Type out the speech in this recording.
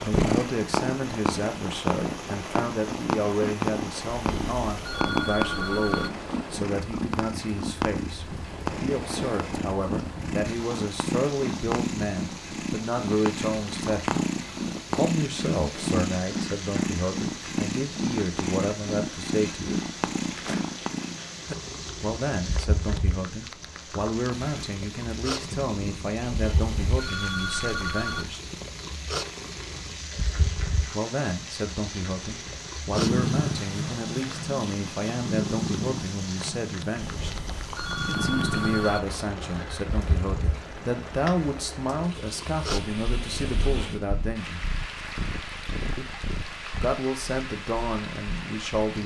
Ogimoto examined his adversary and found that he already had his helmet on and visor lowered, so that he could not see his face. He observed, however, that he was a sturdily built man, but not very tall in stature. "Calm yourself, Sir Knight," said Don Quixote, "and give ear to what I have to say to you." "Well then," said Don Quixote, "while we are mounting, you can at least tell me if I am that Don Quixote whom you said you vanquished." "Well then," said Don Quixote, "while we are mounting, you can at least tell me if I am that Don Quixote whom you said you vanquished." "It seems to me rather, Sancho," said Don Quixote, "that thou wouldst mount a scaffold in order to see the bulls without danger. God will send the dawn, and we shall be